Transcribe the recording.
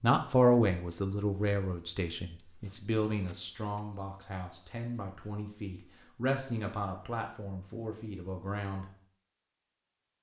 Not far away was the little railroad station, its building a strong box house 10 by 20 feet, resting upon a platform 4 feet above ground.